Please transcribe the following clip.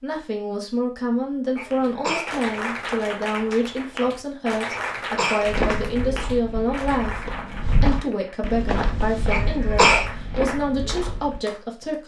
Nothing was more common than for an honest man to lie down rich in flocks and herds, acquired by the industry of a long life, and to wake Quebec and Empire from England was now the chief object of their